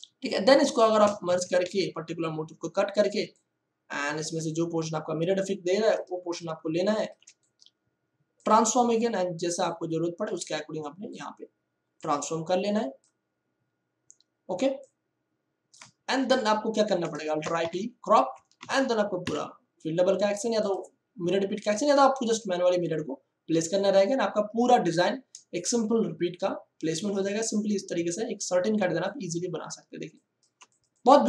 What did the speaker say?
ठीक है। देन इसको अगर आप मर्ज करके पर्टिकुलर मोटिव को कट करके एंड इसमें से जो पोर्शन आपका मिरर इफेक्ट दे रहा है वो पोर्शन आपको लेना है, ट्रांसफॉर्म अगेन एंड जैसा आपको जरूरत पड़े उसके अकॉर्डिंग आपने यहाँ पे ट्रांसफॉर्म कर लेना है। ओके, एंड देन आपको क्या करना पड़ेगा, राइटली क्रॉप एंड देन आपको पूरा फील्ड लेवल का एक्शन या तो मिरर रिपीट का एक्शन या तो आपको जस्ट मैनुअली मिरर को प्लेस करना रहेगा ना, आपका पूरा डिजाइन एक सिंपल रिपीट का प्लेसमेंट हो जाएगा। सिंपली इस तरीके से एक सर्टेन का डिजाइन आप इजीली बना सकते हैं। देखिए बहुत